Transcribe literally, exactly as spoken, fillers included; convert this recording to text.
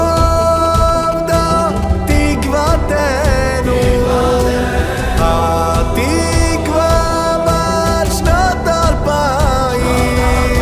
(no speech)